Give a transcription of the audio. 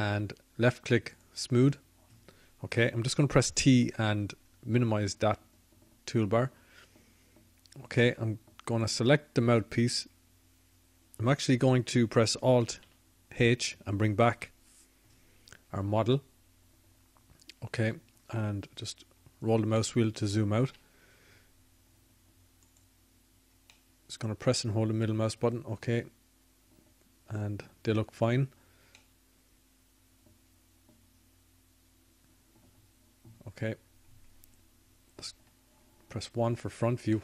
and left click smooth. Okay, I'm just going to press T and minimize that toolbar. Okay, I'm going to select the mouthpiece. I'm actually going to press Alt H and bring back our model. Okay, and just roll the mouse wheel to zoom out. Just going to press and hold the middle mouse button. Okay, and they look fine. Okay, let's press 1 for front view.